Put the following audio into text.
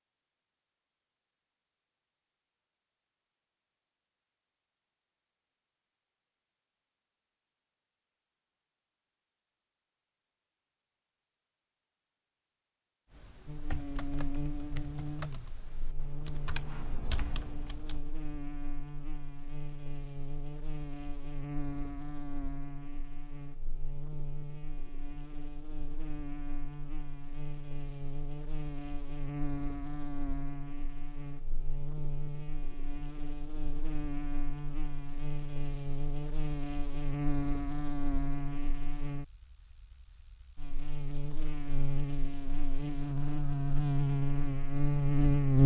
(no speech)